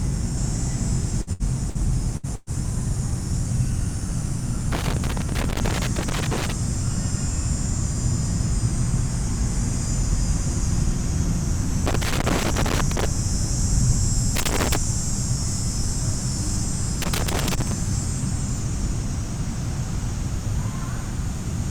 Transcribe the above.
(no speech)